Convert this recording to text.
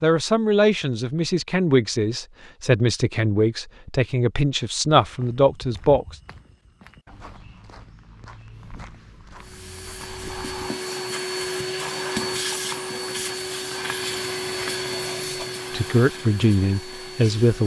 "There are some relations of Mrs. Kenwigs's," said Mr. Kenwigs, taking a pinch of snuff from the doctor's box. To Gert, Virginia, Elizabeth